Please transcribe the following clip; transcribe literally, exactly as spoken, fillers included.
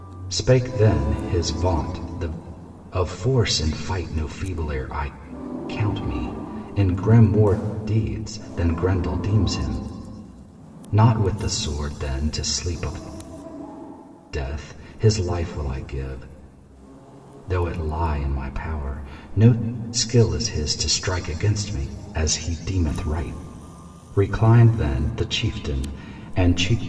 Spake then his vaunt the, of force in fight no feebler I count me, in grim war deeds than Grendel deems him. Not with the sword then to sleep of death, his life will I give, though it lie in my power. No skill is his to strike against me, as he deemeth right. Reclined then the chieftain, and cheek